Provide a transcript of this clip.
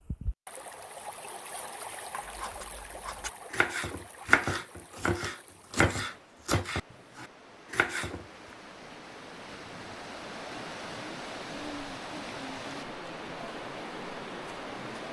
(no speech)